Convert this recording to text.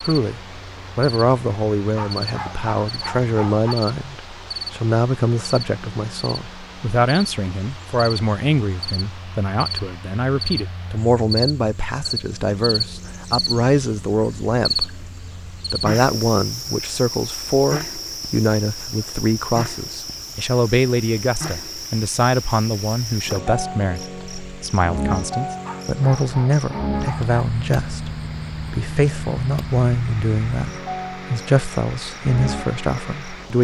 Truly, whatever of the Holy Will might have the power to treasure in my mind shall now become the subject of my song. Without answering him, for I was more angry with him than I ought to have been, I repeated, To mortal men by passages diverse uprises the world's lamp, but by that one which circles 4 uniteth with 3 crosses. I shall obey Lady Augusta, and decide upon the one who shall best merit it, smiled Constance. Let mortals never take a vow in jest. Be faithful, not blind in doing that, as Jephthah was in his first offering.